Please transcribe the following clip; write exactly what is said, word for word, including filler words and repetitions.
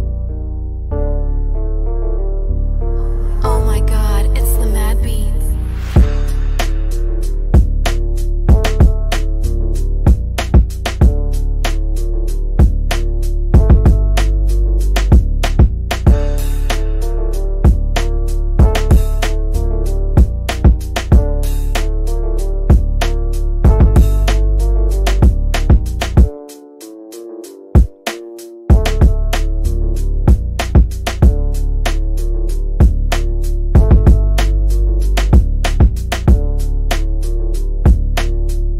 (no speech)